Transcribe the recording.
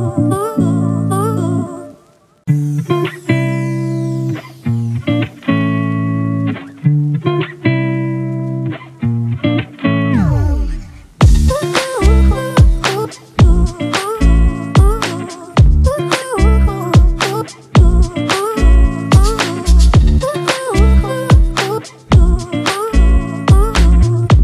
(no speech)